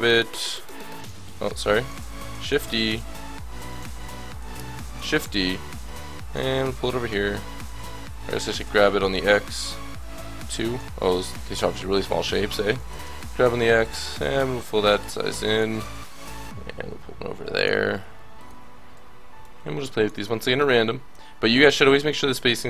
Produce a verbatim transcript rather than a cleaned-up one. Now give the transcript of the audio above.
it. Oh, sorry. Shift E. Shift E. And pull it over here. I guess I should grab it on the X. Two. Oh, those, these are obviously really small shapes, eh? Grab on the X, and we'll fill that size in. And we'll put one over there. And we'll just play with these once again at random. But you guys should always make sure the spacing